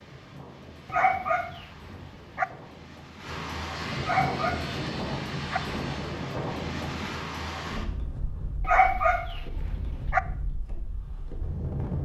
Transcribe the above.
(no speech)